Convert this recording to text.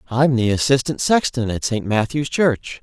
I'm the assistant sexton at St. Matthew's Church.